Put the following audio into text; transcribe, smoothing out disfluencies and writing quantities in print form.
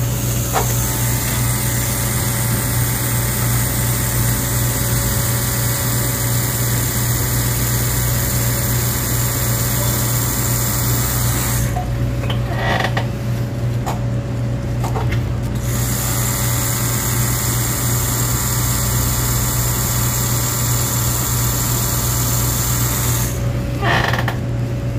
(no speech)